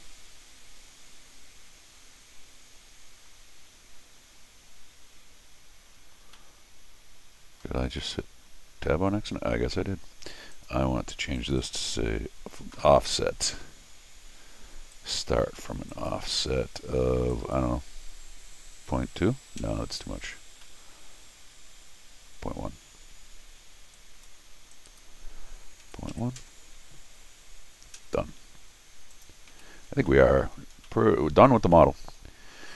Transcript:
Did I just hit tab on accident? I guess I did. I want to change this to say offset. Start from an offset of, I don't know, 0.2? No, that's too much. 0.1. 0.1. Done. I think we are done with the model.